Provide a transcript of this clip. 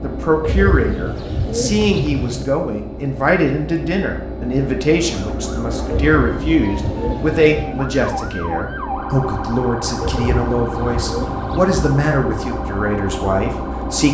The procurator, seeing he was going, invited him to dinner, an invitation which the musketeer refused with a majestic air. "Oh, good Lord," said Kitty in a low voice, "what is the matter with you?" "The curator's wife, seeking